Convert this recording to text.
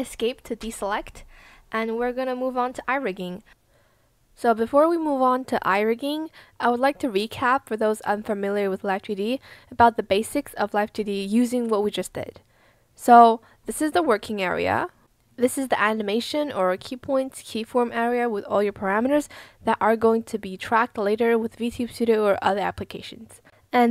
escape to deselect, and we're going to move on to iRigging. So before we move on to iRigging, I would like to recap for those unfamiliar with Live2D about the basics of Live2D using what we just did. So this is the working area. This is the animation or key points, keyform area with all your parameters that are going to be tracked later with VTube Studio or other applications. And